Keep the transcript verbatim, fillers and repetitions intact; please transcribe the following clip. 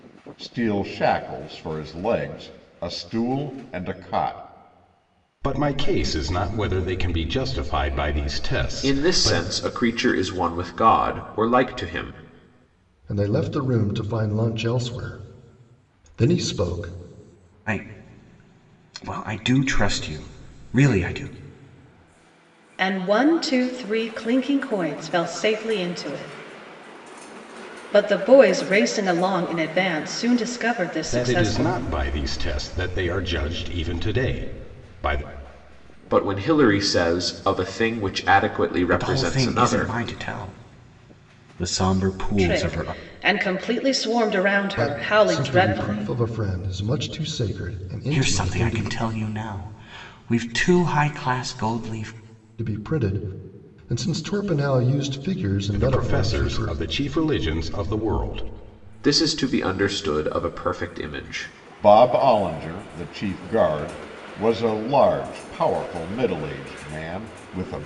steel shackles for his legs, a stool, and a cot. But my case is not whether they can be justified by these tests. In this sense, a creature is one with God, or like to him. And they left the room to find lunch elsewhere. Then he spoke. I... well, I do trust you. Really, I do. And one, two, three clinking coins fell safely into it. But the boys racing along in advance soon discovered this successful. That it is not by these tests that they are judged even today. By the... But when Hilary says, of a thing which adequately represents another... The whole thing isn't mine to tell. The somber pools trick, of her... and completely swarmed around her, but howling dreadfully. The reproof of a friend is much too sacred and intimate. Here's something I can tell you now. We've two high-class gold leaf... to be printed... And since Torpenhow used figures and the professors of the chief religions of the world. This is to be understood of a perfect image. Bob Ollinger, the chief guard, was a large, powerful, middle-aged man with a